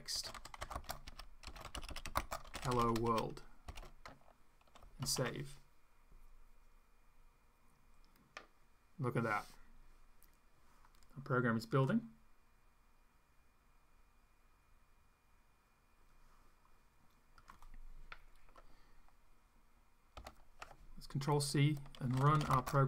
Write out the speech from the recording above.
text hello world and save. Look at that. Our program is building. Let's Control C and run our program.